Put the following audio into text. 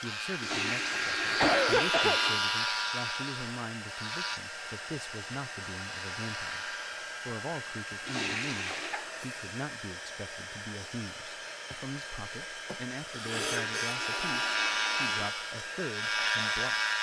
the absurdity next second, and with the absurdity flashed into her mind the conviction that this was not the doing of a vampire, for of all creatures under the moon, he could not be expected to be a human. From his pocket, and after they had got a glass apiece, he dropped a third and blushed.